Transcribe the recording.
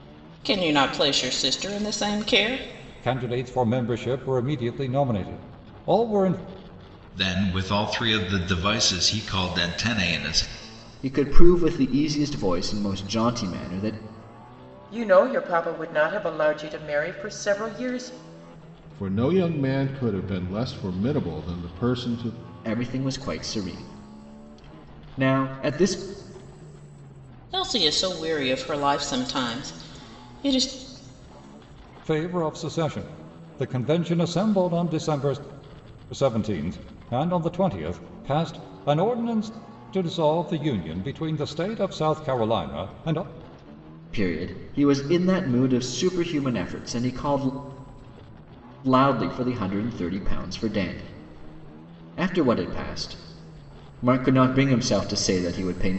Can you not place your sister in the same care? Candidates for membership were immediately nominated. All were in... Then, with all three of the devices he called antennae in his... He could prove with the easiest voice and most jaunty manner that... You know your papa would not have allowed you to marry for several years. For no young man could have been less formidable than the person to... Everything was quite serene. Now, at this... Elsie is so weary of her life sometimes. It is... Favor of secession. The convention assembled on December 17th, and on the 20th passed an ordinance to dissolve the union between the state of South Carolina and... Period. He was in that mood of superhuman efforts, and he called loudly for the 130 pounds for Dandy. After what had passed, Mark could not bring himself to say that he would pay